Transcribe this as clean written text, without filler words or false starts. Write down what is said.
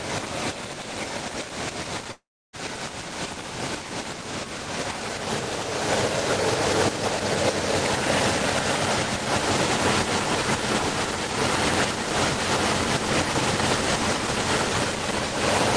(no speech)